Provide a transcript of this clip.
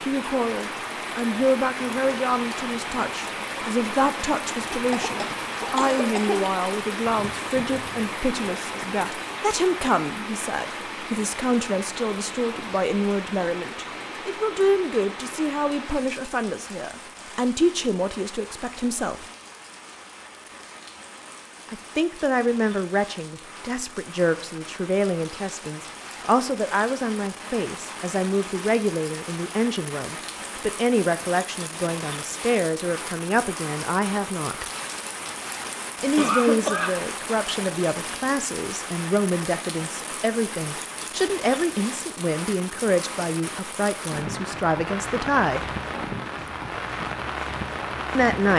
recorded, and drew back her very arm to his touch, as if that touch was pollution, eyeing him the while with a glance frigid and pitiless as death. "Let him come," he said, with his countenance still distorted by inward merriment. "It will do him good to see how we punish offenders here, and teach him what he is to expect himself." I think that I remember retching with desperate jerks of the travailing intestines, also that I was on my face as I moved the regulator in the engine room, but any recollection of going down the stairs or of coming up again I have not. In these days of the corruption of the upper classes and Roman decadence of everything, shouldn't every innocent whim be encouraged by you upright ones who strive against the tide? That night